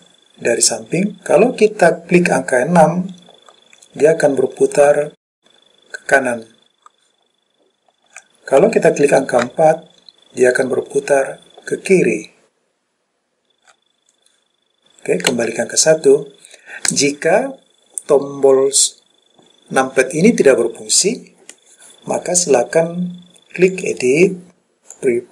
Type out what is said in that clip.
dari samping. Kalau kita klik angka 6, dia akan berputar ke kanan. Kalau kita klik angka 4, dia akan berputar ke kiri. Oke, kembalikan ke 1. Jika tombol numpad ini tidak berfungsi, maka silakan klik edit,